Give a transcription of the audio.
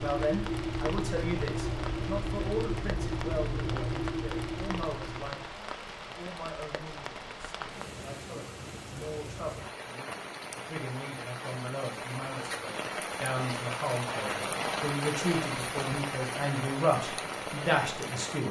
Well then, I will tell you this, not for all the printed well in the world, all knowers like all my own meanings, I took more trouble. Friggin' leader had gone below from Malastray, down into the coal corridor, when he retreated before Nico's angry rush, he dashed at the steward.